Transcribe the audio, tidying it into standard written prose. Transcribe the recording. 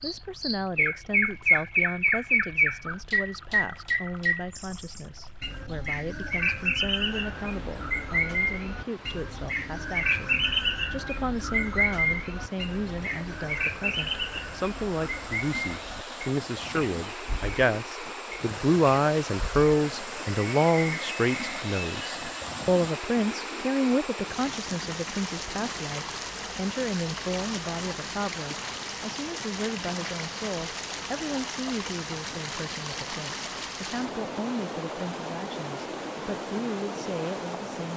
This personality extends itself beyond present existence to what is past only by consciousness, whereby it becomes concerned and accountable, owns and imputes to itself past action, just upon the same ground and for the same reason as it does the present. Something like Lucy to Mrs. Sherwood, I guess, with blue eyes and curls and a long, straight nose. Soul of a prince, carrying with it the consciousness of the prince's past life, enter and inform the body of a toddler. As soon as deserted by his own soul, everyone sees he will be the same person with the prince, accountable only for the prince's actions, but who would say it was the same